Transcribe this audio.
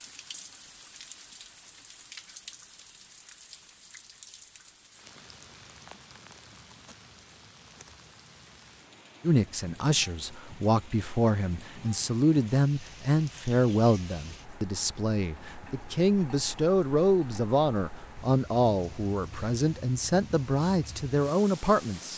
Eunuchs and ushers walked before him and saluted them and farewelled them. The display. The king bestowed robes of honor on all who were present and sent the brides to their own apartments.